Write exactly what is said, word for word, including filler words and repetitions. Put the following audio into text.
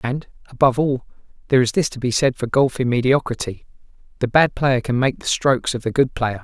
And, above all, there is this to be said for golf in mediocrity: the bad player can make the strokes of the good player.